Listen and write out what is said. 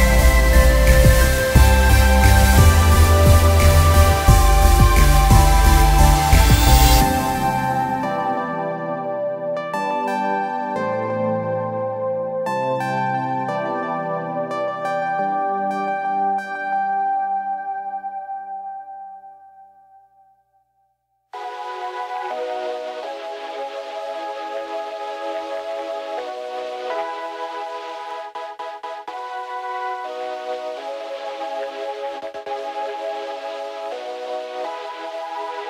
(no speech)